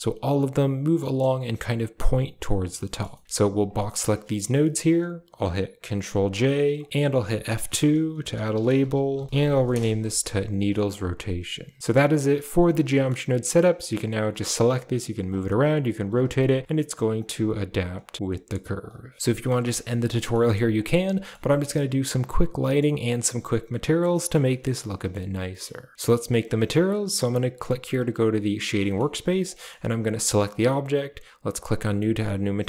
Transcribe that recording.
So all of them move along and kind of point towards the top. So we'll box select these nodes here. I'll hit Control J and I'll hit F2 to add a label, and I'll rename this to needles rotation. So that is it for the geometry node setup. So you can now just select this, you can move it around, you can rotate it, and it's going to adapt with the curve. So if you want to just end the tutorial here, you can, but I'm just going to do some quick lighting and some quick materials to make this look a bit nicer. So let's make the materials. So I'm going to click here to go to the shading workspace, and I'm going to select the object. Let's click on new to add new material.